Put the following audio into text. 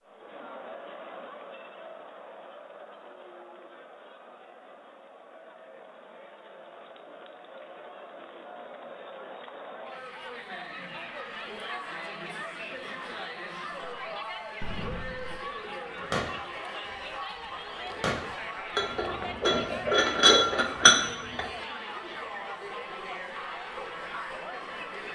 (no speech)